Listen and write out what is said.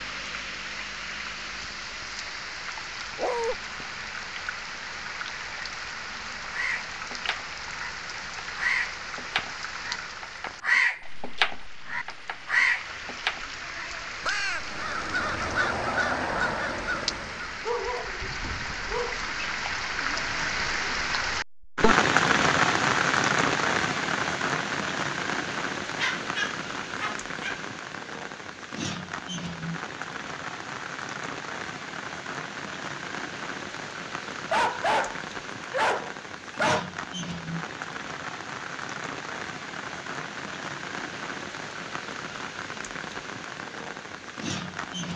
(no speech)